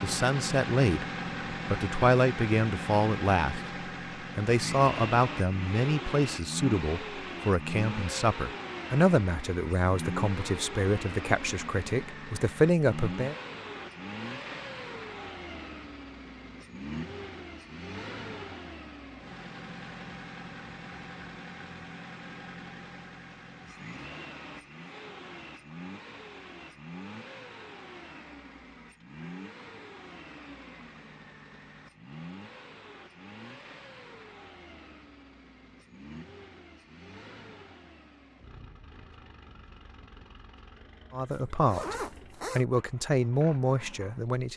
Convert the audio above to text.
The sun set late, but the twilight began to fall at last, and they saw about them many places suitable for a camp and supper. Another matter that roused the combative spirit of the captious critic was the filling up of their farther apart, and it will contain more moisture than when it